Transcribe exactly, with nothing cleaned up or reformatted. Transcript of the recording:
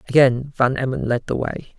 Again, Van Emmen led the way.